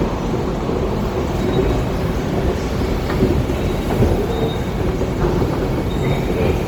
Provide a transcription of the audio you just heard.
(no speech)